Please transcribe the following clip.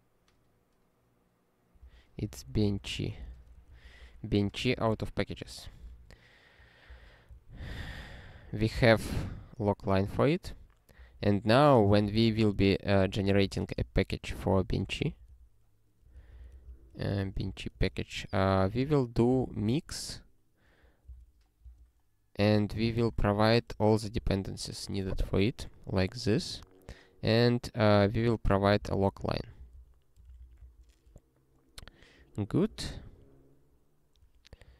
It's Benchy. Benchy out of packages. We have log line for it. And now when we will be generating a package for Benchy, Benchy package, we will do mix, and we will provide all the dependencies needed for it, like this, and we will provide a log line. Good.